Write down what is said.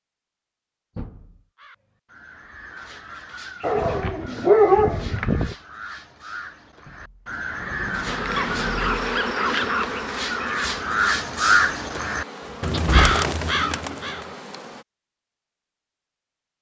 (no speech)